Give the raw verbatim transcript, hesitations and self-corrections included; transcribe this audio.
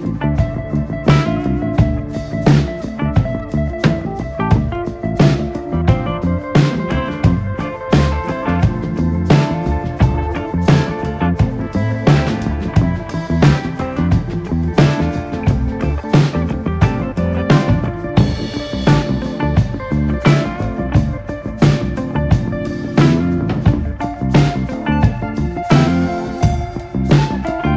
(no speech)